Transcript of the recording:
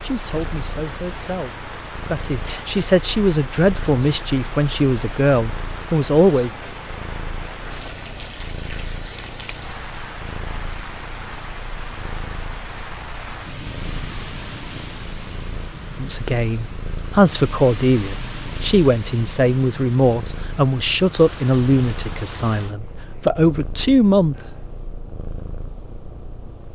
She told me so herself. That is, she said she was a dreadful mischief when she was a girl, and was always... again. As for Cordelia, she went insane with remorse and was shut up in a lunatic asylum for over 2 months.